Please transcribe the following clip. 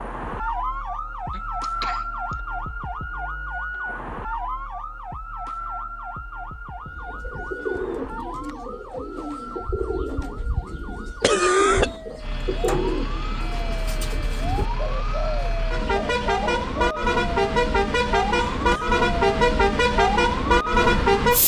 (no speech)